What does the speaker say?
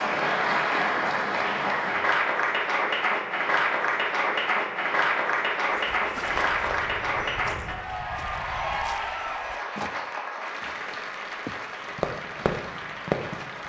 (no speech)